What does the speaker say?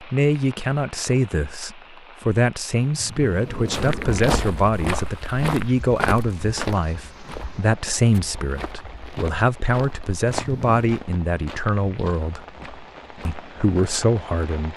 Nay, ye cannot say this. For that same Spirit which doth possess your bodies at the time that ye go out of this life, that same Spirit will have power to possess your body in that eternal world. Who were so hardened.